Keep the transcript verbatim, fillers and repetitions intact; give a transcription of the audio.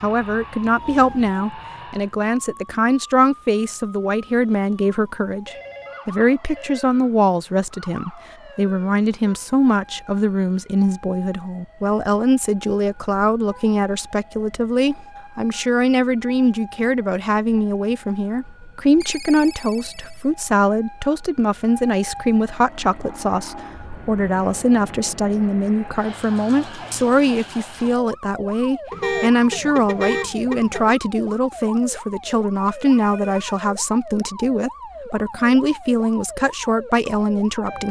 However, it could not be helped now, and a glance at the kind, strong face of the white-haired man gave her courage. The very pictures on the walls rested him. They reminded him so much of the rooms in his boyhood home. "Well, Ellen," said Julia Cloud, looking at her speculatively, "I'm sure I never dreamed you cared about having me away from here." Cream chicken on toast, fruit salad, toasted muffins, and ice cream with hot chocolate sauce, ordered Allison after studying the menu card for a moment. "Sorry if you feel it that way, and I'm sure I'll write to you and try to do little things for the children often now that I shall have something to do with." But her kindly feeling was cut short by Ellen interrupting.